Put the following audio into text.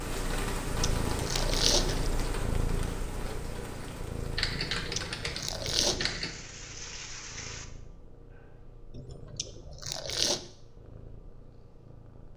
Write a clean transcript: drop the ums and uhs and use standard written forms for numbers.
(no speech)